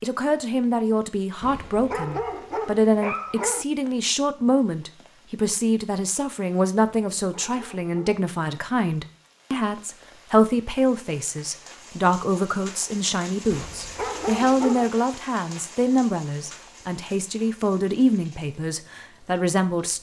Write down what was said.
It occurred to him that he ought to be heartbroken, but in an exceedingly short moment he perceived that his suffering was nothing of so trifling and dignified a kind. Hats, healthy pale faces, dark overcoats and shiny boots. They held in their gloved hands thin umbrellas and hastily folded evening papers that resembled